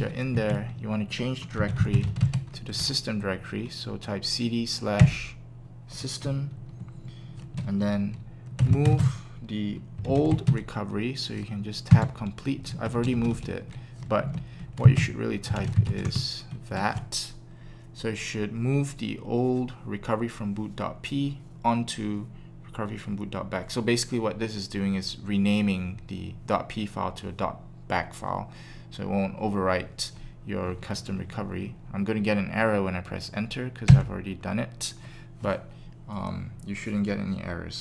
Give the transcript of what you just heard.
You're in there, you want to change the directory to the system directory, so type cd/system and then move the old recovery, so you can just tab complete. I've already moved it, but what you should really type is that. So you should move the old recovery from boot.p onto recovery from boot.back. So basically what this is doing is renaming the .p file to a .back file, so it won't overwrite your custom recovery. I'm going to get an error when I press enter because I've already done it, but you shouldn't get any errors.